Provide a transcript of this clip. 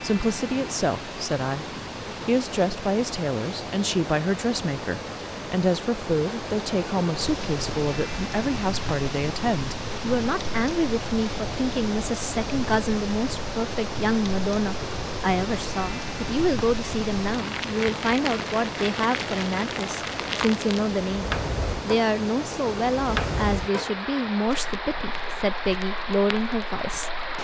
"Simplicity itself," said I. "He is dressed by his tailors, and she by her dressmaker. And as for food, they take home a suitcase full of it from every house party they attend." "You are not angry with me for thinking Mrs. Second Cousin the most perfect young Madonna I ever saw. If you will go to see them now, you will find out what they have for an address, since you know the name. They are no so well off as they should be, more's the pity," said Peggy, lowering her voice.